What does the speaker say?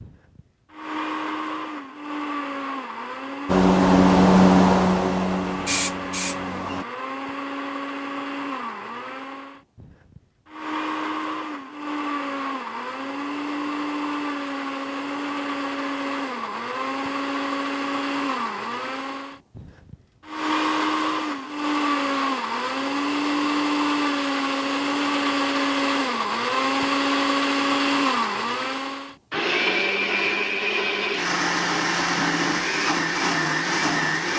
(no speech)